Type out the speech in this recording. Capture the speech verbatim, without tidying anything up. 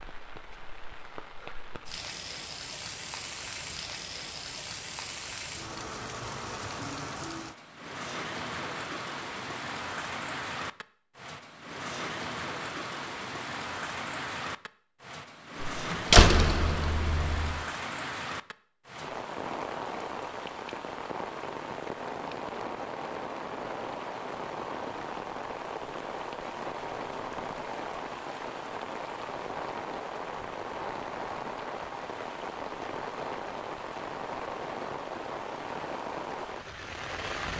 (no speech)